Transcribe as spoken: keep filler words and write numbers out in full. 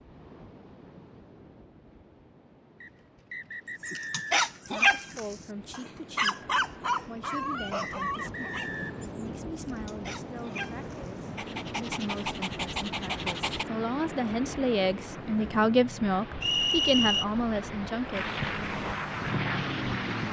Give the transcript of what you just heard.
Sentences fall from cheek to cheek. Why should we then attempt to speak? What makes me smile is still the practice. It is the most interesting practice. So long as the hens lay eggs and the cow gives milk, we can have omelets and junket.